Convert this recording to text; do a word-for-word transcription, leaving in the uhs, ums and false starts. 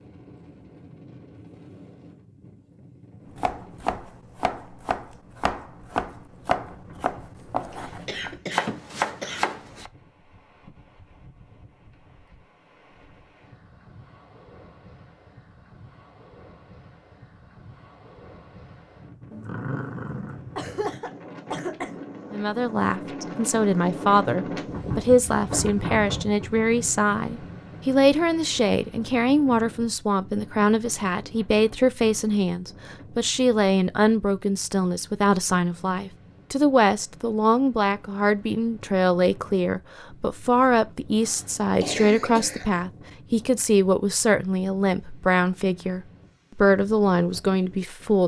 My mother laughed, and so did my father, but his laugh soon perished in a dreary sigh. He laid her in the shade, and carrying water from the swamp in the crown of his hat, he bathed her face and hands, but she lay in unbroken stillness without a sign of life. To the west, the long, black, hard-beaten trail lay clear, but far up the east side, straight across the path, he could see what was certainly a limp, brown figure. The bird of the line was going to be fooled